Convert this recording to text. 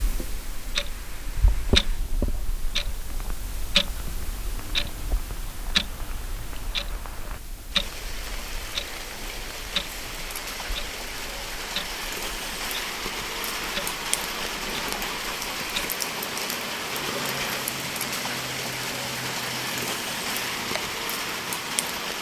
(no speech)